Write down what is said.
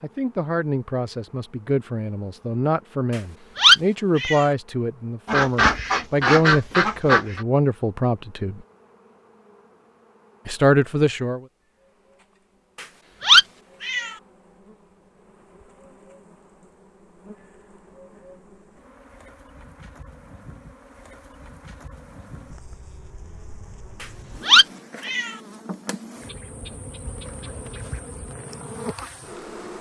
I think the hardening process must be good for animals, though not for men. Nature replies to it in the former by growing a thick coat with wonderful promptitude. I started for the shore with